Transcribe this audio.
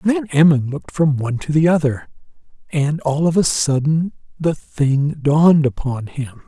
Then Emmon looked from one to the other, and all of a sudden the thing dawned upon him.